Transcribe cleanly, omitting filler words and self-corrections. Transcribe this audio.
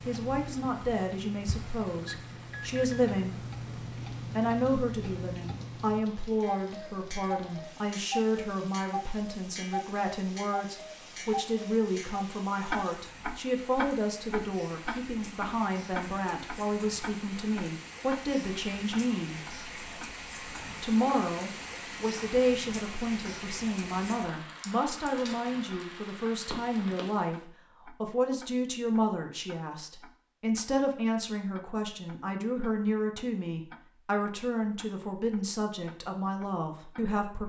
His wife is not dead, as you may suppose. She is living, and I know her to be living. I implored her pardon. I assured her of my repentance and regret in words which did really come from my heart. She had followed us to the door, keeping behind Van Brandt while he was speaking to me. What did the change mean? Tomorrow was the day she had appointed for seeing my mother. "Must I remind you, for the first time in your life, of what is due to your mother?" she asked. Instead of answering her question, I drew her nearer to me. I returned to the forbidden subject of my love. "You have